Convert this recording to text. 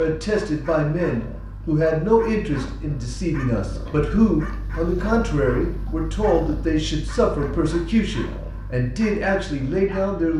Attested by men who had no interest in deceiving us, but who, on the contrary, were told that they should suffer persecution, and did actually lay down their